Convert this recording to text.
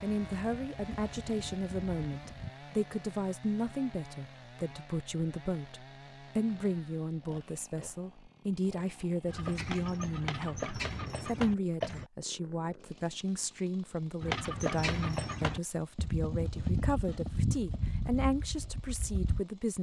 and in the hurry and agitation of the moment, they could devise nothing better than to put you in the boat and bring you on board this vessel. Indeed, I fear that he is beyond human help, said Henrietta as she wiped the gushing stream from the lids of the dying man, felt herself to be already recovered of fatigue and anxious to proceed with the business